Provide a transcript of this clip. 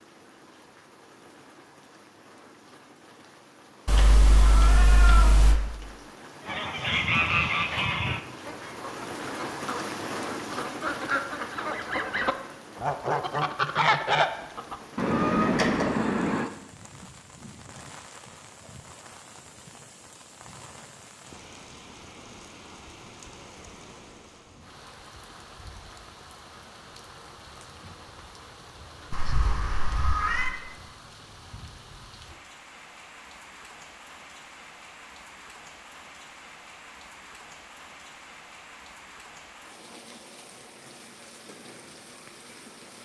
(no speech)